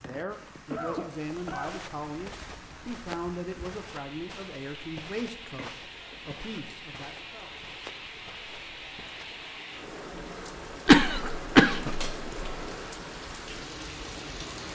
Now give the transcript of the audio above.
There, it was examined by the colonists, who found that it was a fragment of Ayrton's waistcoat, a piece of that